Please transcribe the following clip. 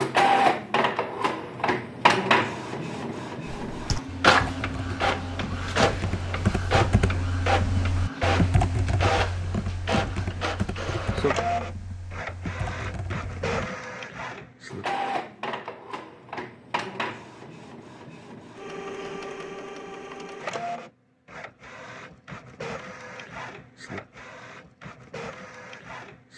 (no speech)